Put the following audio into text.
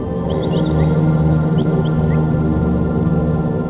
(no speech)